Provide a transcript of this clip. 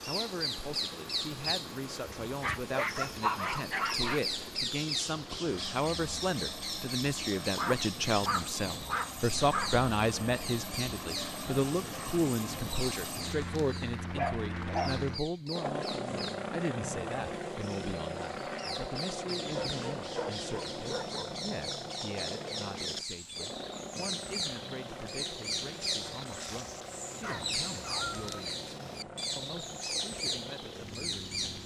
However impulsively, he had reached Troyon's without definite intent, to wit, to gain some clue, however slender, to the mystery of that wretched child himself. Her soft brown eyes met his candidly, with a look cool in its composure, straightforward in its inquiry, neither bold nor mocking. I didn't say that, Bemobion laughed, but the mystery is more in certain cases. Yes, he added, nodding sagely. One isn't afraid to predict his race is almost right. You don't count on the most excruciating methods of murder.